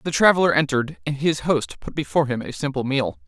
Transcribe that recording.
The traveler entered, and his host put before him a simple meal.